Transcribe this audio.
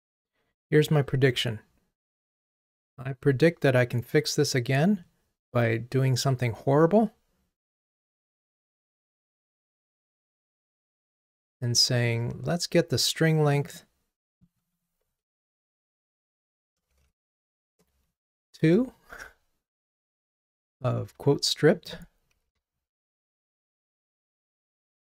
Here's my prediction. I predict that I can fix this again by doing something horrible and saying, let's get the string length to of quote stripped.